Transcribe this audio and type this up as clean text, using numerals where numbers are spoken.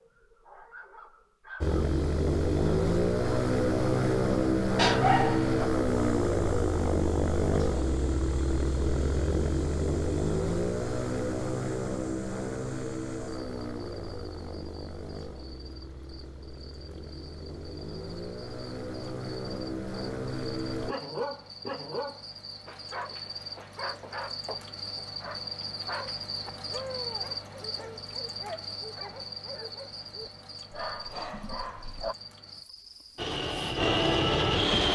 (no speech)